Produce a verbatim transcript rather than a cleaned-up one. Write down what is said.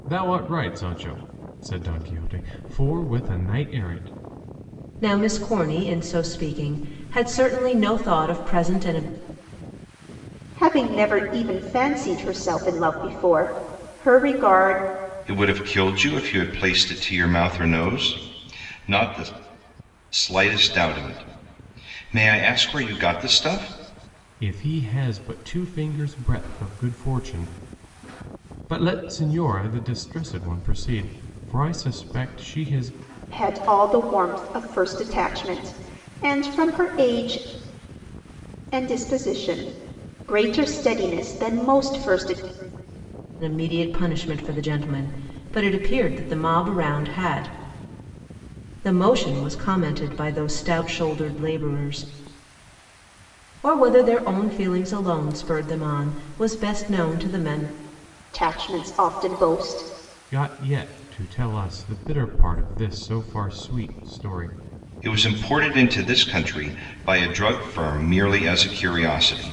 "Thou art right, Sancho," said Don Quixote, "for with a knight-errant—" Now Miss Corny, in so speaking, had certainly no thought of present and having never even fancied herself in love before, her regard— It would have killed you if you had placed it to your mouth or nose. Not the slightest doubt of it. May I ask where you got the stuff? If he has but two fingers' breadth of good fortune. But let Senora, the distressed one, proceed, for I suspect she has had all the warmth of first attachment, and from her age and disposition, greater steadiness than most first attachment. An immediate punishment for the gentleman, but it appeared that the mob around had. The motion was commented by those stout-shouldered laborers, or whether their own feelings alone spurred them on, was best known to the men attachments often boast. Got yet to tell us the bitter part of this so far sweet story. It was imported into this country by a drug firm merely as a curiosity.